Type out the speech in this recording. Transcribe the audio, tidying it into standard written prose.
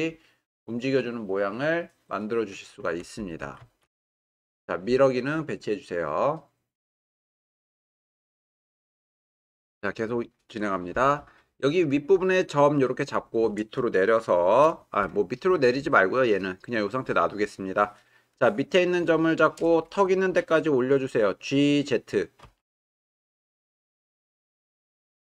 움직여주는 모양을 만들어 주실 수가 있습니다. 자, 미러 기능 배치해 주세요. 자, 계속 진행합니다. 여기 윗부분에 점 이렇게 잡고 밑으로 내려서 밑으로 내리지 말고요. 얘는 그냥 이 상태 놔두겠습니다. 자, 밑에 있는 점을 잡고 턱 있는 데까지 올려주세요. GZ.